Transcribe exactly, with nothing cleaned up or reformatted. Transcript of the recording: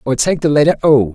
or take the letter O.